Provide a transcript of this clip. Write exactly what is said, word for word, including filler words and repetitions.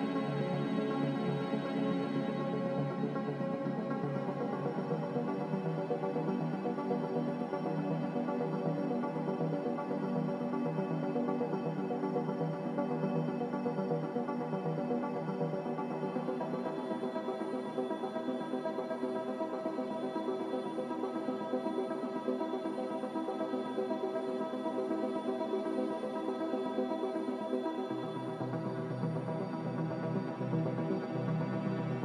(no speech)